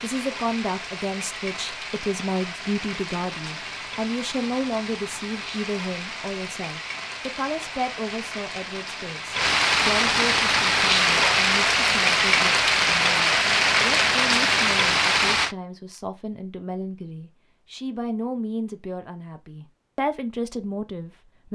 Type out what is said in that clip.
This is the conduct against which it is my duty to guard you, and you shall no longer deceive either him or yourself. The color spread over Sir Edward's face. John Force was confounded, and Mr. Sandford looked at the yet though Miss Mary at those times was softened into melancholy, she by no means appeared unhappy. Self-interested motive